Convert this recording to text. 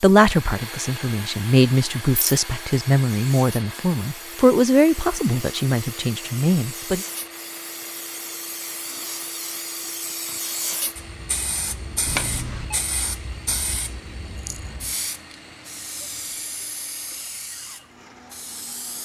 The latter part of this information made Mr. Booth suspect his memory more than the former, for it was very possible that she might have changed her name, but...